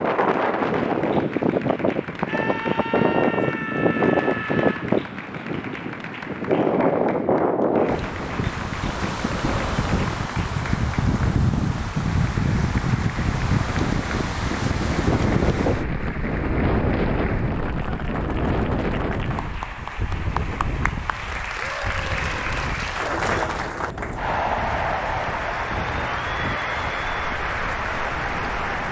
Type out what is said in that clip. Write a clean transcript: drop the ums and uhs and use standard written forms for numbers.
(no speech)